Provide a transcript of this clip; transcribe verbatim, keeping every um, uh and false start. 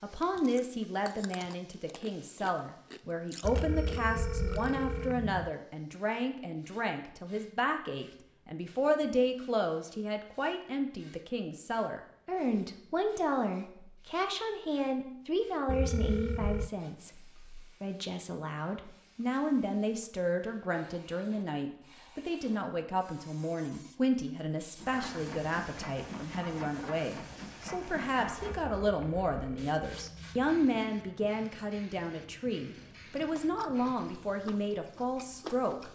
Upon this he led the man into the king's cellar, where he opened the casks one after another, and drank and drank till his back ached, and before the day closed he had quite emptied the king's cellar. Earned one dollar. Cash on hand three dollars and eighty-five cents, read Jess aloud. Now and then they stirred or grunted during the night, but they did not wake up until morning. Squinty had an especially good appetite from having run away, so perhaps he got a little more than the others. The young man began cutting down a tree, but it was not long before he made a false stroke.